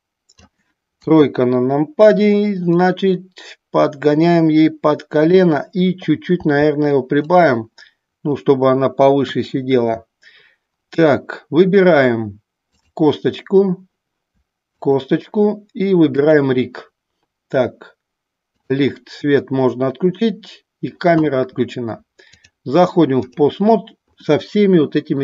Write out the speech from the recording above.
Тройка на нампаде, значит, подгоняем ей под колено и чуть-чуть, наверное, его прибавим, ну, чтобы она повыше сидела. Так, выбираем косточку и выбираем риг. Так, лихт, свет можно отключить и камера отключена. Заходим в постмод со всеми вот этими